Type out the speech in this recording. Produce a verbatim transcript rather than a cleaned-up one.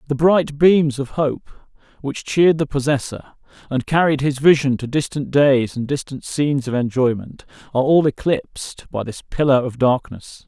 The bright beams of hope, which cheered the possessor, and carried his vision to distant days and distant scenes of enjoyment, are all eclipsed by this pillar of darkness.